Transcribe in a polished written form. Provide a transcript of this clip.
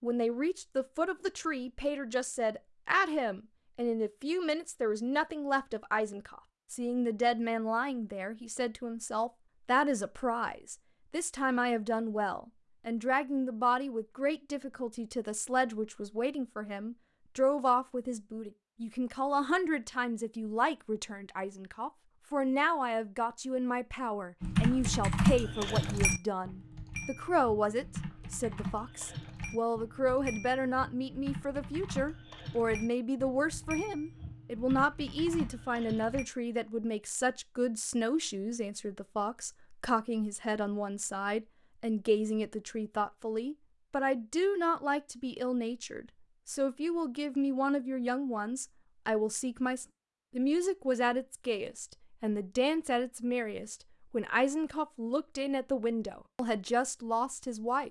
When they reached the foot of the tree, Peter just said, "At him!" and in a few minutes there was nothing left of Eisenkopf. Seeing the dead man lying there, he said to himself, "That is a prize. This time I have done well," and dragging the body with great difficulty to the sledge which was waiting for him, drove off with his booty. "You can call 100 times if you like," returned Eisenkopf, "for now I have got you in my power, and you shall pay for what you have done." "The crow, was it?" said the fox. "Well, the crow had better not meet me for the future, or it may be the worse for him." "It will not be easy to find another tree that would make such good snowshoes," answered the fox, cocking his head on one side and gazing at the tree thoughtfully. "But I do not like to be ill-natured, so if you will give me one of your young ones, I will seek my..." The music was at its gayest, and the dance at its merriest, when Eisenkopf looked in at the window. He had just lost his wife.